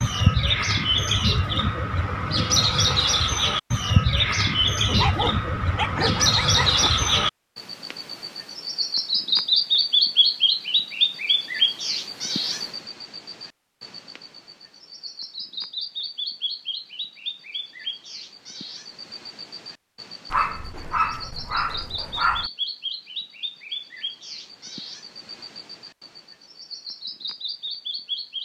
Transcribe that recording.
(no speech)